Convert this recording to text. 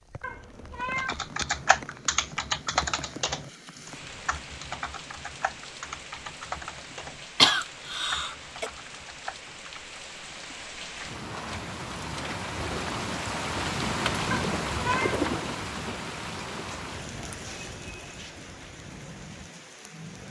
(no speech)